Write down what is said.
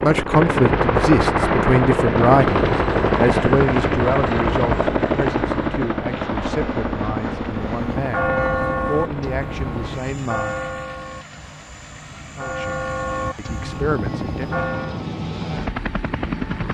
Much conflict exists between different writers as to whether this duality results from the presence of two actually separate minds in one man, or in the action of the same mind. The experiments are demonstrated.